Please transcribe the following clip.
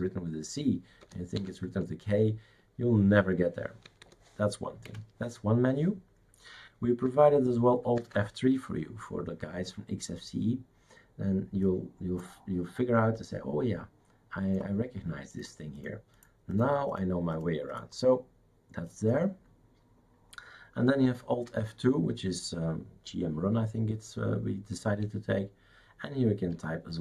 written with a C and you think it's written with a K, you'll never get there. That's one thing. That's one menu. We provided as well Alt F3 for you, for the guys from XFCE. Then you'll figure out to say, oh yeah, I recognize this thing here. Now I know my way around. So that's there. And then you have Alt F2, which is GM Run, I think it's we decided to take. And here you can type as well.